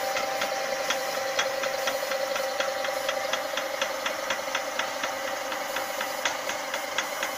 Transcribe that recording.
(no speech)